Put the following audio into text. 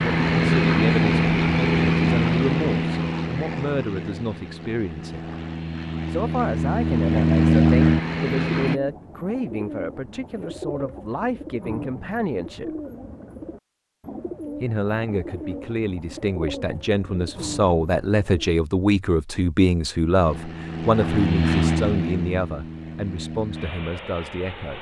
Consider the evidence is only remorse, and what murderer does not experience it? So far as I can analyze the thing, it has been a craving for a particular sort of life-giving companionship. In her languor could be clearly distinguished that gentleness of soul, that lethargy of the weaker of two beings who love, one of whom exists only in the other, and responds to him as does the echo.